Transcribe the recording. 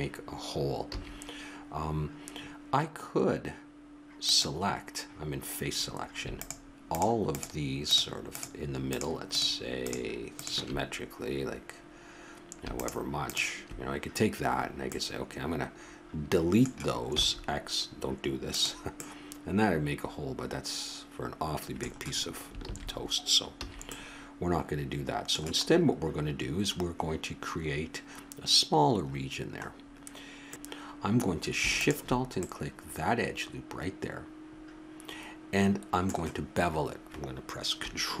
make a hole. I could select, I'm in face selection, all of these sort of in the middle, let's say symmetrically, like however much, you know, I could take that and I could say, okay, I'm going to delete those, X, don't do this, and that would make a hole, but that's for an awfully big piece of toast, so we're not going to do that. So instead what we're going to do is we're going to create a smaller region there. I'm going to Shift Alt and click that edge loop right there, and I'm going to bevel it. I'm going to press Ctrl